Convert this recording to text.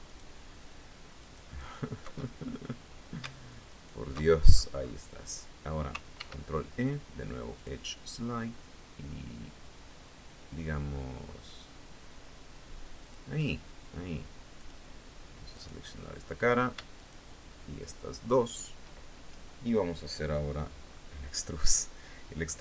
Por Dios, ahí estás. Ahora, control E, de nuevo Edge Slide y digamos ahí. Vamos a seleccionar esta cara y estas dos y vamos a hacer ahora el extrus.